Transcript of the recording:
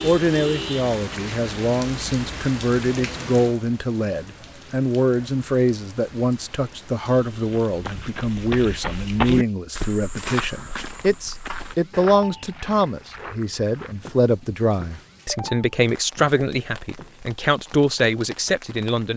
Ordinary theology has long since converted its gold into lead, and words and phrases that once touched the heart of the world have become wearisome and meaningless through repetition. It belongs to Thomas, he said, and fled up the drive. Lexington became extravagantly happy, and Count d'Orsay was accepted in London